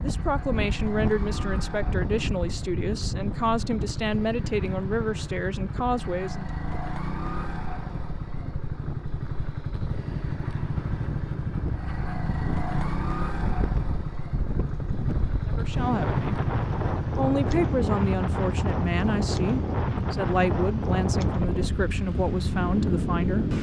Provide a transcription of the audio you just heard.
This proclamation rendered Mr. Inspector additionally studious and caused him to stand meditating on river stairs and causeways. Never shall have it. Only papers on the unfortunate man, I see, said Lightwood, glancing from the description of what was found to the finder.